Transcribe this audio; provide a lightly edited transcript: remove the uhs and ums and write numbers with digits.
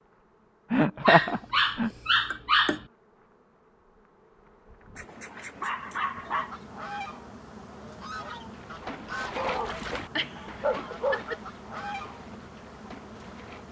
(no speech)